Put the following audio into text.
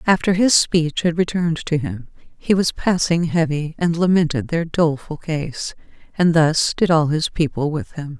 After his speech had returned to him, he was passing heavy, and lamented their doleful case, and thus did all his people with him.